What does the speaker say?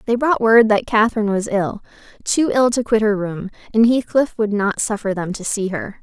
They brought word that Catherine was ill, too ill to quit her room, and Heathcliff would not suffer them to see her.